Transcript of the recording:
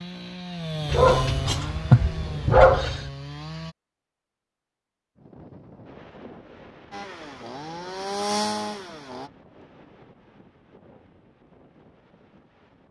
(no speech)